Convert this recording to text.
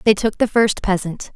They took the first peasant.